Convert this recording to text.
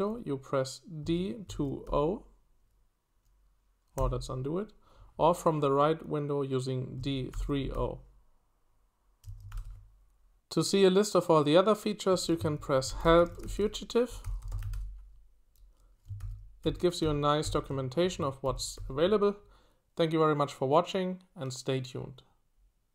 you press D to O, or let's undo it, or from the right window using D3O. To see a list of all the other features, you can press Help Fugitive. It gives you a nice documentation of what's available. Thank you very much for watching and stay tuned.